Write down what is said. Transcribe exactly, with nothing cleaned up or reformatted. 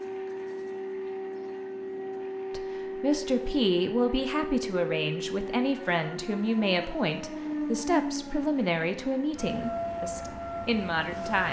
Mister P will be happy to arrange with any friend whom you may appoint the steps preliminary to a meeting in modern times.